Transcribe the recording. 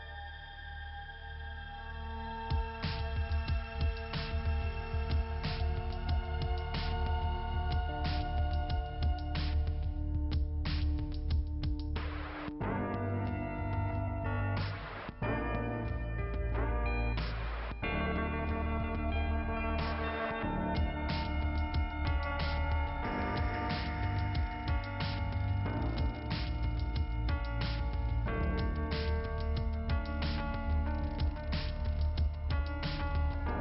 (no speech)